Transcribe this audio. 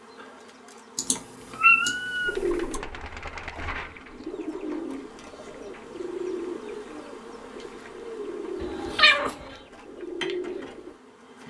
(no speech)